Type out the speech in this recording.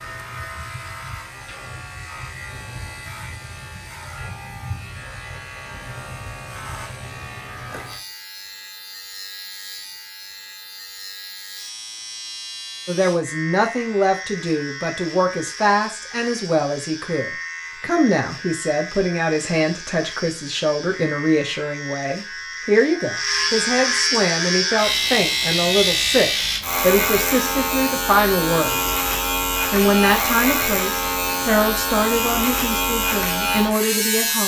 There was nothing left to do but to work as fast and as well as he could. "Come now," he said, putting out his hand to touch Chris's shoulder in a reassuring way. "Here you go." His head swam and he felt faint and a little sick, but he persisted through the final work. And when that time approached, Harold started on his eastward journey in order to be at home